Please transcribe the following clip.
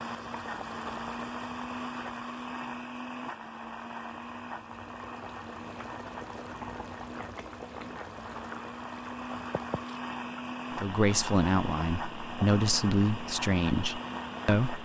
Graceful in outline, noticeably strange. So,